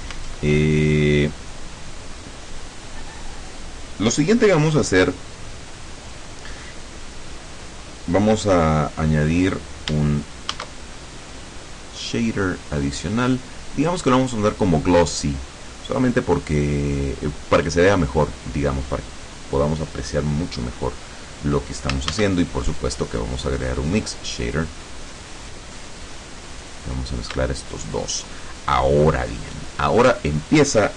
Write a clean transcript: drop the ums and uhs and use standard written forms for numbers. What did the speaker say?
Lo siguiente que vamos a hacer, vamos a añadir un shader adicional. Digamos que lo vamos a mandar como glossy, solamente porque para que se vea mejor, digamos, para que podamos apreciar mucho mejor lo que estamos haciendo. Y por supuesto que vamos a agregar un mix shader. Vamos a mezclar estos dos. Ahora bien, ahora empieza